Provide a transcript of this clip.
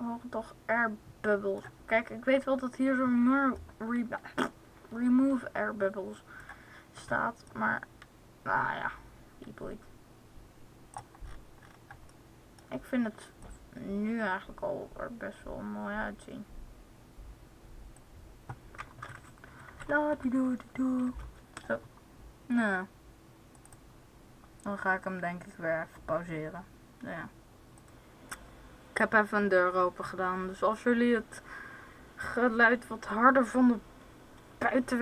toch air bubbles. Kijk, ik weet wel dat hier zo'n remove air bubbles staat, maar nou ja, die boeit. Ik vind het nu eigenlijk al er best wel mooi uitzien. Zo. Nou. Dan ga ik hem denk ik weer even pauzeren. Ja. Ik heb even een deur open gedaan. Dus als jullie het geluid wat harder vonden buiten